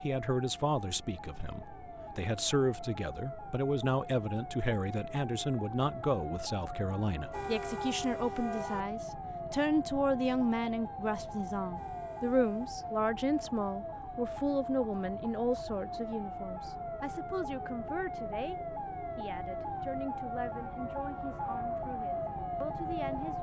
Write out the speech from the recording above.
He had heard his father speak of him. They had served together, but it was now evident to Harry that Anderson would not go with South Carolina. The executioner opened his eyes, turned toward the young man and grasped his arm. The rooms, large and small, were full of noblemen in all sorts of uniforms. "I suppose you're converted, eh?" he added, turning to Levin and drawing his arm through his. "Go to the end his